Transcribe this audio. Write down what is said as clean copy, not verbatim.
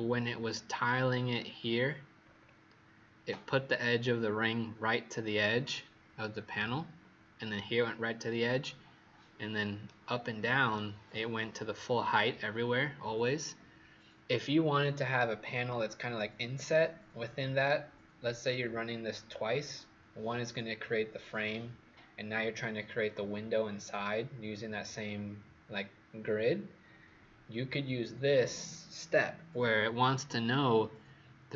when it was tiling it here, it put the edge of the ring right to the edge of the panel, and then here went right to the edge, and then up and down it went to the full height everywhere, always. If you wanted to have a panel that's kind of like inset within that, let's say you're running this twice, one is going to create the frame, and now you're trying to create the window inside using that same like grid, you could use this step where it wants to know